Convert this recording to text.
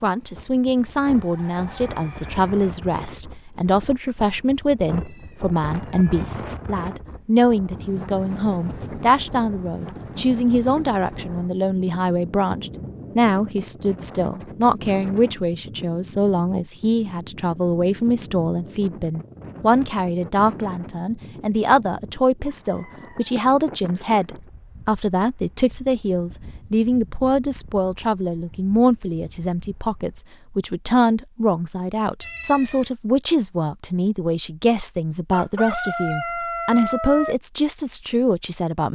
front, a swinging signboard announced it as the Traveller's Rest and offered refreshment within for man and beast. Lad, knowing that he was going home, dashed down the road, choosing his own direction when the lonely highway branched. Now he stood still, not caring which way she chose so long as he had to travel away from his stall and feed bin. One carried a dark lantern and the other a toy pistol, which he held at Jim's head. After that they took to their heels, leaving the poor despoiled traveller looking mournfully at his empty pockets, which were turned wrong side out. Some sort of witch's work to me, the way she guessed things about the rest of you. And I suppose it's just as true what she said about